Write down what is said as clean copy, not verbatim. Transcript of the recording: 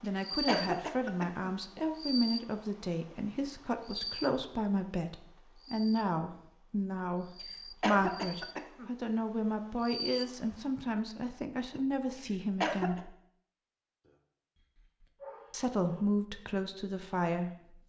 Then I could have had Fred in my arms every minute of the day, and his cot was close by my bed. And now, Margaret, I don't know where my boy is, and sometimes I think I shall never see him again." Settle moved close to the fire.